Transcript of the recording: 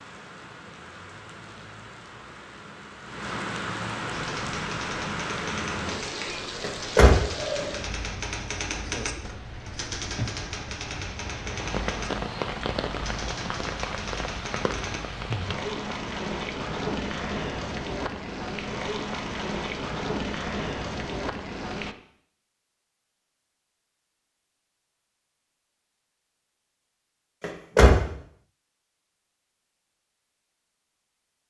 (no speech)